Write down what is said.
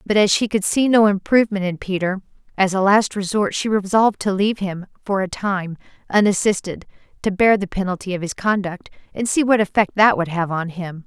But as she could see no improvement in Peter, as a last resort she resolved to leave him, for a time, unassisted, to bear the penalty of his conduct, and see what effect that would have on him.